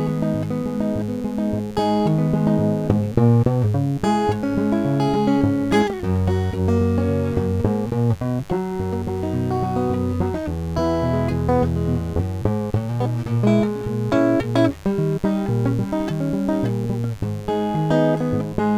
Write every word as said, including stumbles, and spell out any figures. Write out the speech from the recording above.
(no speech)